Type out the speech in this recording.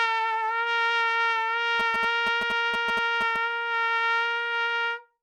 (no speech)